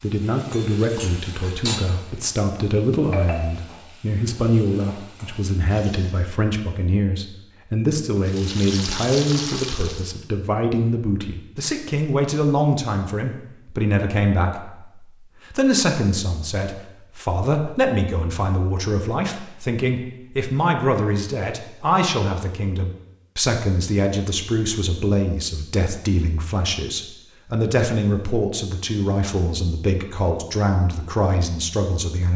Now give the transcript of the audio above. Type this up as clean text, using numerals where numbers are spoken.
He did not go directly to Tortuga, but stopped at a little island near Hispaniola, which was inhabited by French buccaneers, and this delay was made entirely for the purpose of dividing the booty. The sick king waited a long time for him, but he never came back. Then the second son said, "Father, let me go and find the water of life," thinking, "If my brother is dead, I shall have the kingdom." Seconds, the edge of the spruce was a blaze of death-dealing flashes, and the deafening reports of the 2 rifles and the big Colt drowned the cries and struggles of the animals.